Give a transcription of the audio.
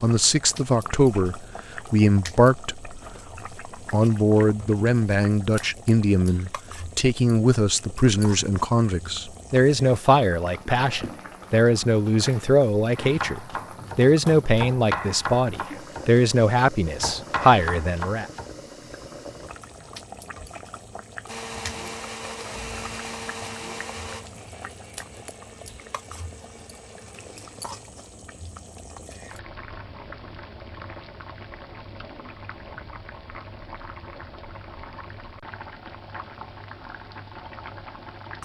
On the 6th of October, we embarked on board the Rembang Dutch Indiaman, taking with us the prisoners and convicts. There is no fire like passion. There is no losing throw like hatred. There is no pain like this body. There is no happiness higher than rap.